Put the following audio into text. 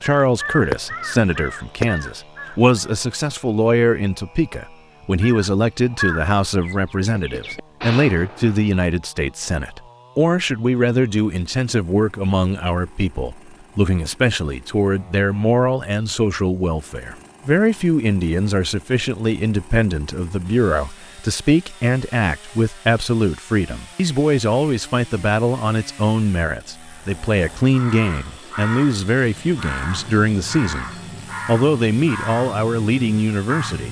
Charles Curtis, senator from Kansas, was a successful lawyer in Topeka when he was elected to the House of Representatives and later to the United States Senate. Or should we rather do intensive work among our people, looking especially toward their moral and social welfare? Very few Indians are sufficiently independent of the Bureau to speak and act with absolute freedom. These boys always fight the battle on its own merits. They play a clean game and lose very few games during the season. Although they meet all our leading universities,